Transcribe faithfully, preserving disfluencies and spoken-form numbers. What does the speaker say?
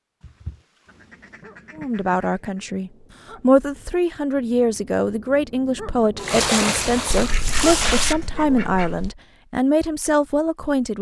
About our country. More than three hundred years ago, the great English poet Edmund Spenser lived for some time in Ireland, and made himself well acquainted